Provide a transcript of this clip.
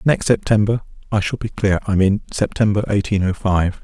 Next September I shall be clear. I'm in September 1805.